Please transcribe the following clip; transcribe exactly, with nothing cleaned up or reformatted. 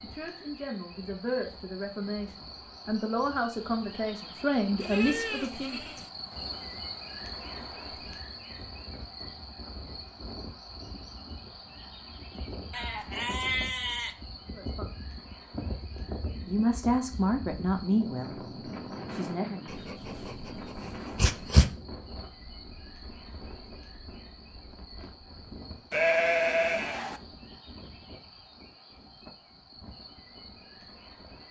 The church in general was averse to the Reformation, and the Lower House of Convocation framed a list of opinions. You must ask Margaret, not me, Will. She's never...